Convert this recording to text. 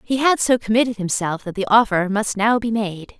He had so committed himself that the offer must now be made.